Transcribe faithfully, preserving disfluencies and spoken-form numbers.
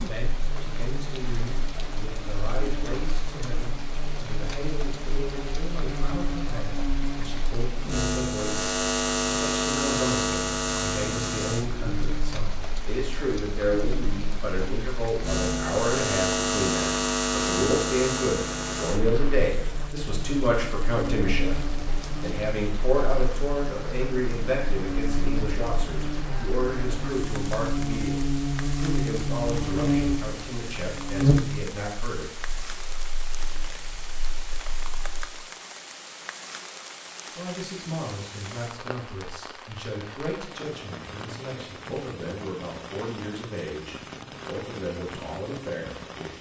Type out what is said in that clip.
Thanks, thanks to you, with the right ways to heaven, and the Hail will fill your mouth with heaven, as she opens her voice, but she now boasted against the old covenant son. It is true that there will be but an interval of an hour and a half between them, but the rule stand good, four meals a day. This was too much for Count Timascheff, and having poured out a torrent of angry invective against the English officers, he ordered his crew to embark immediately. To prove against all interruption, Count Timascheff, as if he had not heard it, Your Majesty, tomorrow is for the lads binoculars, and showed great judgment in the selection. Both of them were about forty years of age. Both of them were tall and fair, with